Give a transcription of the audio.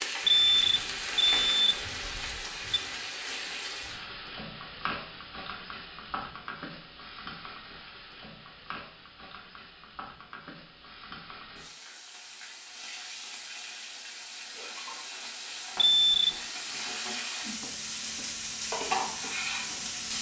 (no speech)